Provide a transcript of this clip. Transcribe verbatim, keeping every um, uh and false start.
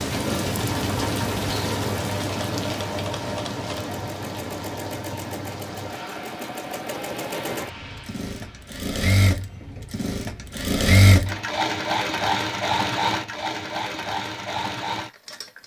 (no speech)